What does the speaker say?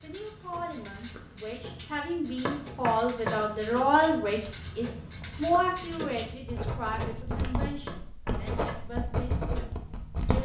The new parliament, which, having been called without the royal writ, is more accurately described as a convention, met at Westminster